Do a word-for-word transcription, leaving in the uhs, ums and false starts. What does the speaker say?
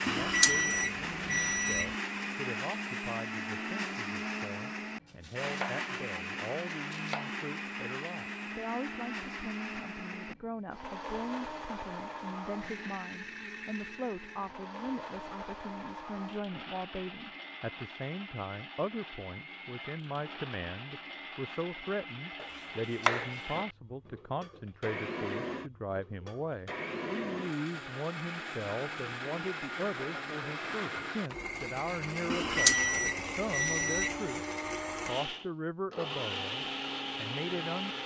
After the enemy himself should have occupied the defenses of Corinth and held at bay all the Union troops that arrived. They always liked to swing in company with a grown-up of brilliant temperament and inventive mind, and the float offered limitless opportunities for enjoyment while bathing. At the same time, other points within my command were so threatened that it was impossible to concentrate a force to drive him away. He used one himself and wanted the other for his service. Hence, at our near approach, some of their troops crossed the river above us and made it unsafe